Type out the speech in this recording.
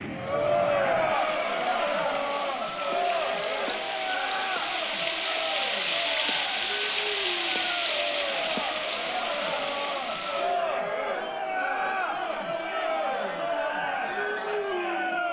(no speech)